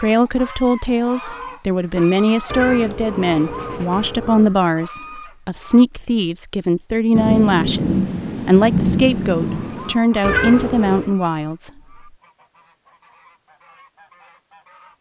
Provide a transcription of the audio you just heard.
Frale could have told tales, there would have been many a story of dead men washed up on the bars, of sneak thieves given 39 lashes, and like the scapegoat, turned out into the mountain wilds.